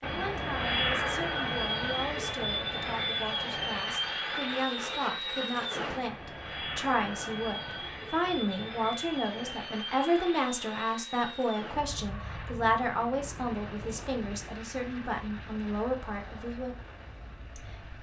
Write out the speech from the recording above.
One time there was a certain boy who always stood at the top of Walter's class, whom young Spot could not supplant, try as he would. Finally Walter noticed that whenever the master asked that boy a question the latter always fumbled with his fingers at a certain button on the lower part of his whip.